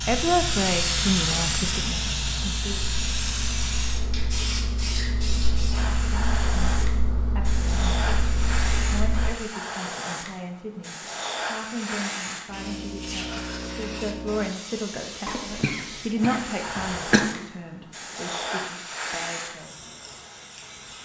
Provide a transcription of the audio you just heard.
Everywhere Frey kunnigar kristendom. However, every successor in Frey and Sydney, Catherine Johnson, fighting for his house, said Sir Florian Fiddlegate Castlereagh, he did not take kindly to being termed a sticky bag-toe.